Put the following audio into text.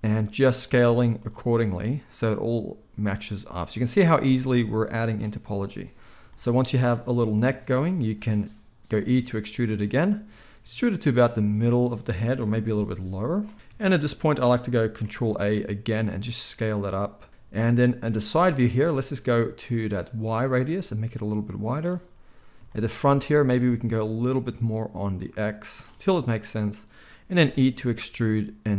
and just scaling accordingly so it all matches up. So you can see how easily we're adding in topology. So once you have a little neck going, you can go E to extrude it again. Extrude it to about the middle of the head, or maybe a little bit lower. And at this point, I like to go Control A again and just scale that up. And then at the side view here, let's just go to that Y radius and make it a little bit wider. At the front here, maybe we can go a little bit more on the X till it makes sense. And then E to extrude and